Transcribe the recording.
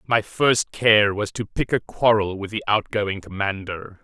My first care was to pick a quarrel with the outgoing commander.